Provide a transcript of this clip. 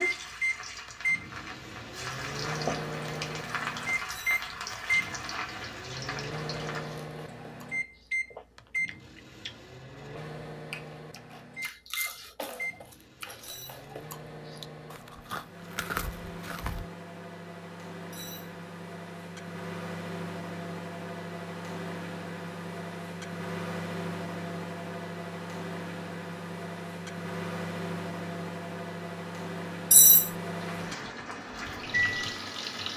(no speech)